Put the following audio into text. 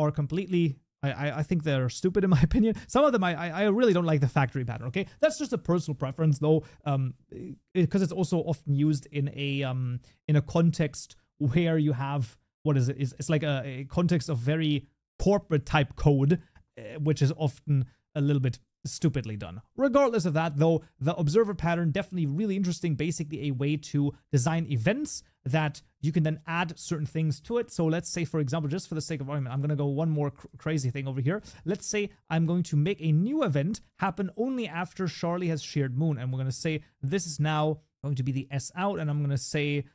or completely, I think they're stupid in my opinion. Some of them, I really don't like the factory pattern, okay? That's just a personal preference though, because it's also often used in a context where you have, what is it? It's like a context of very corporate type code, which is often a little bit stupidly done. Regardless of that though, the observer pattern, definitely really interesting, basically a way to design events that you can then add certain things to it. So let's say, for example, just for the sake of argument, I'm going to go one more crazy thing over here. Let's say I'm going to make a new event happen only after Charlie has shared Moon, and we're going to say this is now going to be the S out, and I'm going to say